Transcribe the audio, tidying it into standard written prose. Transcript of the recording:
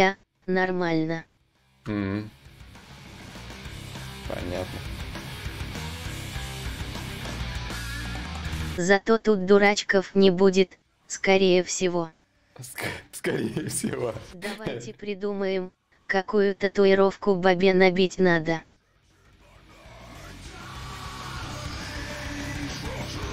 Нормально. Понятно. Зато тут дурачков не будет, скорее всего. Скорее всего. Давайте придумаем, какую татуировку бабе набить надо.